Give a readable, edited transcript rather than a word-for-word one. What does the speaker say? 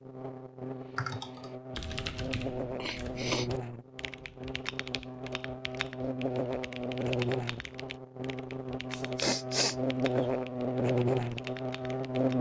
(no speech)